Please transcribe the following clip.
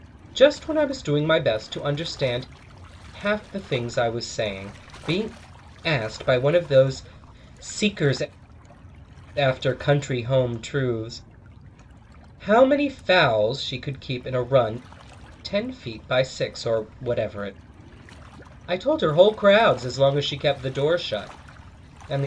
Just when I was doing my best to understand half the things I was saying, being asked by one of those seekers after country home truths how many fowls she could keep in a run 10 feet by 6 or whatever it. I told her whole crowds as long as she kept the door shut.